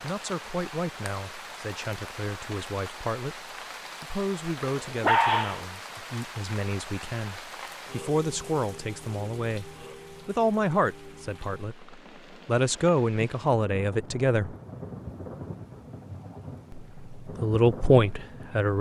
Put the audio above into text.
"Nuts are quite ripe now," said Chanticleer to his wife Partlet. "Suppose we go together to the mountains and eat as many as we can, before the squirrel takes them all away." "With all my heart," said Partlet. "Let us go and make a holiday of it together." The little point had